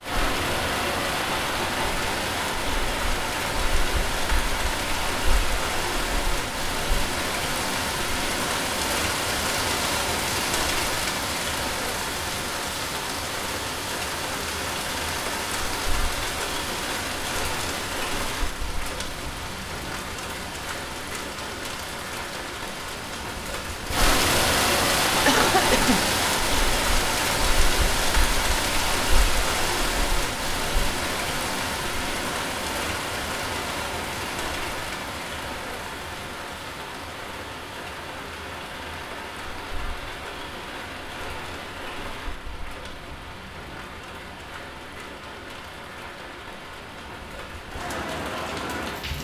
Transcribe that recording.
(no speech)